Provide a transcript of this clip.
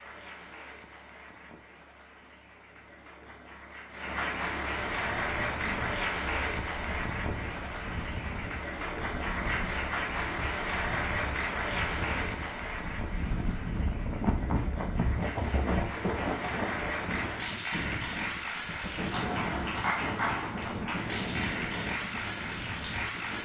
(no speech)